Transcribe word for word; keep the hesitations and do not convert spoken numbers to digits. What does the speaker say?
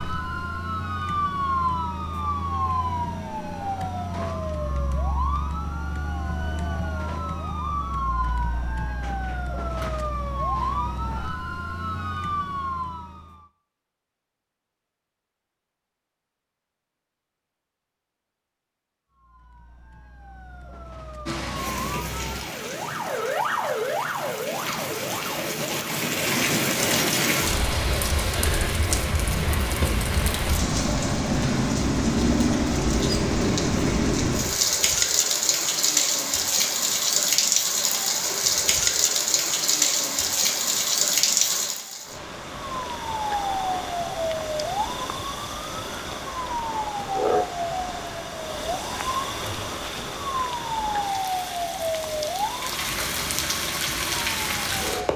(no speech)